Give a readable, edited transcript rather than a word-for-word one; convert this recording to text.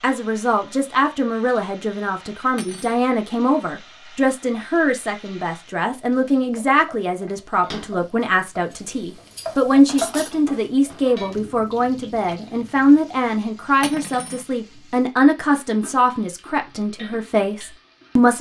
As a result, just after Marilla had driven off to Carmody, Diana came over, dressed in her second-best dress and looking exactly as it is proper to look when asked out to tea. But when she slipped into the east gable before going to bed and found that Anne had cried herself to sleep, an unaccustomed softness crept into her face.